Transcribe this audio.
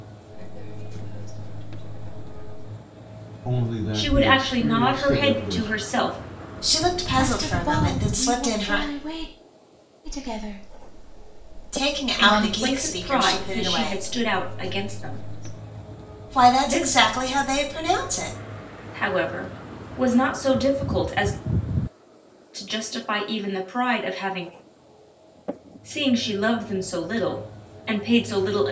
Only that she would actually nod her head to herself. She looked puzzled for a moment, then slipped in her... Wait together. Taking out the geek speaker, she put it away. She had stood out against them. Why, that's exactly how they pronounce it. However, was not so difficult as to justify even the pride of having... Seeing she loved them so little, and paid so little